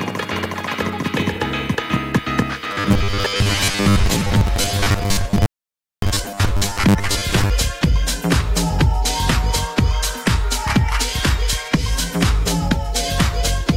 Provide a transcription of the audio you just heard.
(no speech)